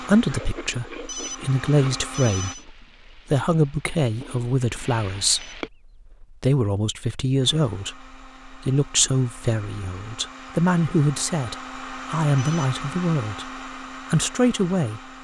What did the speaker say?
Under the picture, in a glazed frame, there hung a bouquet of withered flowers. They were almost 50 years old. They looked so very old. The man who had said, "I am the light of the world," and straight away